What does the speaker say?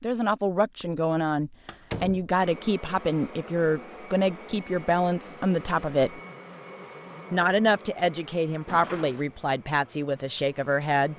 there's an awful ruction going on, and you got to keep hopping if you're going to keep your balance on the top of it. Not enough to educate him properly, replied Patsy with a shake of her head.